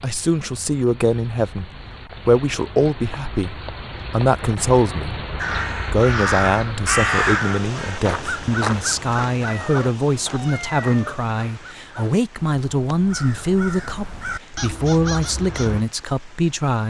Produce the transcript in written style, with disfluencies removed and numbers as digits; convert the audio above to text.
I soon shall see you again in heaven, where we shall all be happy, and that consoles me, going as I am to suffer ignominy and death. It was in the sky I heard a voice within the tavern cry, "Awake, my little ones, and fill the cup, before life's liquor in its cup be dry."